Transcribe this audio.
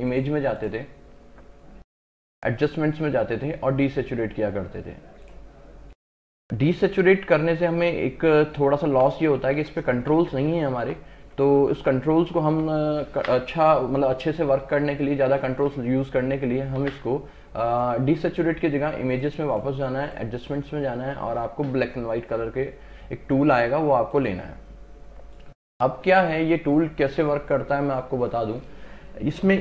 Image में जाते थे, एडजस्टमेंट्स में जाते थे और डीसेचुरेट किया करते थे। डीसेचुरेट करने से हमें एक थोड़ा सा लॉस ये होता है कि इस पर कंट्रोल्स नहीं है हमारे, तो उस कंट्रोल्स को हम अच्छे से वर्क करने के लिए, ज़्यादा कंट्रोल्स यूज़ करने के लिए हम इसको डीसेचुरेट की जगह इमेजेस में वापस जाना है, एडजस्टमेंट्स में जाना है और आपको ब्लैक एंड वाइट कलर के एक टूल आएगा, वो आपको लेना है। अब क्या है, ये टूल कैसे वर्क करता है मैं आपको बता दूं। इसमें